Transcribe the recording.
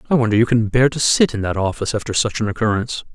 I wonder you can bear to sit in that office after such an occurrence.